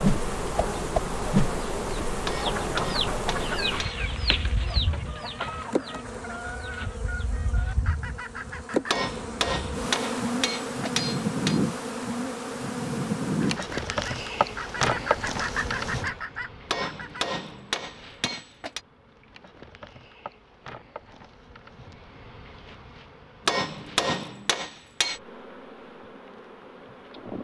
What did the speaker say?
(no speech)